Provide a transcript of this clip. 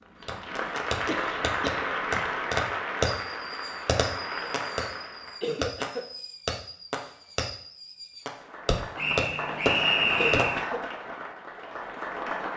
(no speech)